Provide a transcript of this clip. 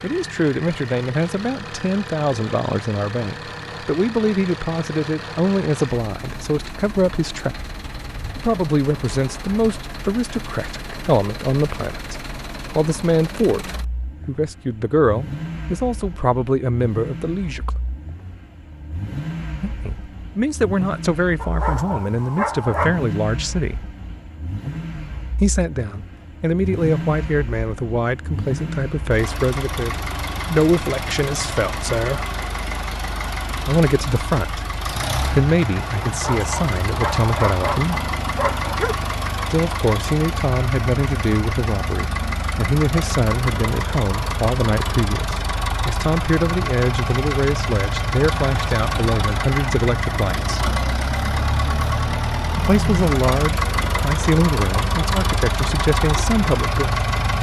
It is true that Mr. Damon has about $10,000 in our bank, but we believe he deposited it only as a blind, so as to cover up his track. He probably represents the most aristocratic element on the planet, while this man Ford, who rescued the girl, is also probably a member of the Leisure Club. It means that we're not so very far from home and in the midst of a fairly large city. He sat down, and immediately a white-haired man with a wide, complacent type of face rose and declared, "No reflection is felt, sir." I want to get to the front. Then maybe I could see a sign that would tell me what I want to know. Still, of course, he knew Tom had nothing to do with the robbery, and he knew his son had been at home all the night previous. As Tom peered over the edge of the little raised ledge, there flashed out below him hundreds of electric lights. The place was a large, high-ceilinged room, its architecture suggesting some public good.